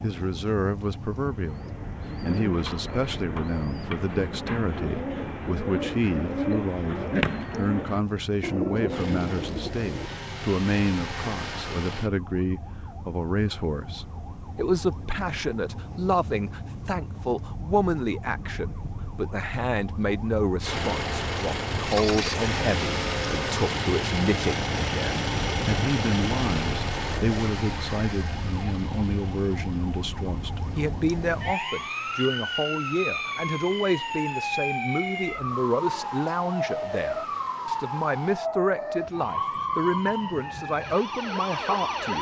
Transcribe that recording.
His reserve was proverbial, and he was especially renowned for the dexterity with which he, through life, turned conversation away from matters of state to a main of crocks or the pedigree of a race horse. It was a passionate, loving, thankful, womanly action, but the hand made no response, dropped cold and heavy, and took to its knitting again. Had he been wise, they would have excited in him only aversion and distrust. He had been there often, during a whole year, and had always been the same moody and morose lounger there. Of my misdirected life, the remembrance that I opened my heart to you